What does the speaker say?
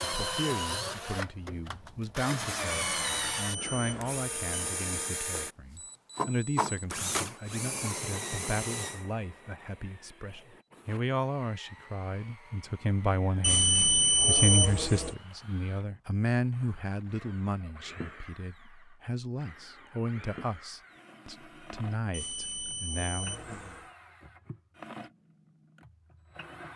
The theory, according to you, was bound to fail. I am trying all I can to gain a fit frame. Under these circumstances, I do not consider a battle of life a happy expression. Here we all are, she cried, and took him by one hand, retaining her sisters in the other. A man who had little money, she repeated, has less, owing to us. Deny it. And now...